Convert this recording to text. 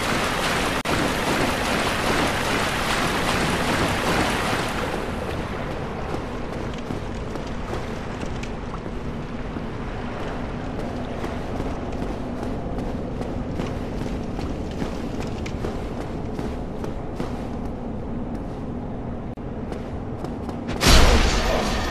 (no speech)